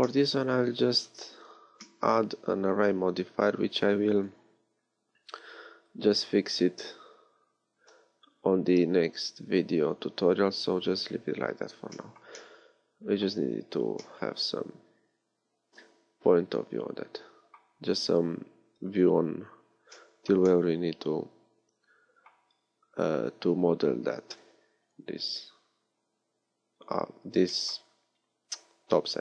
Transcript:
For this one I'll just add an array modifier, which I will just fix it on the next video tutorial, so just leave it like that for now. We just needed to have some point of view on that, just some view on till where we need to model that this top side.